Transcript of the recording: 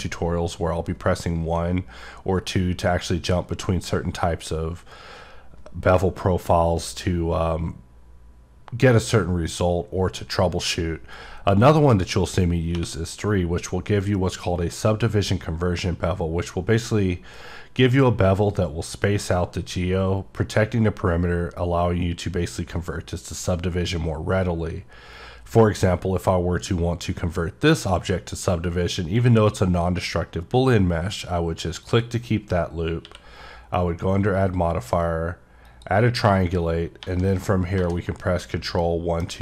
tutorials where I'll be pressing 1 or 2 to actually jump between certain types of bevel profiles to get a certain result or to troubleshoot. Another one that you'll see me use is 3, which will give you what's called a subdivision conversion bevel, which will basically give you a bevel that will space out the geo, protecting the perimeter, allowing you to basically convert this to subdivision more readily. For example, if I were to want to convert this object to subdivision, even though it's a non-destructive Boolean mesh, I would just click to keep that loop. I would go under add modifier, add a triangulate, and then from here we can press Ctrl 1, 2,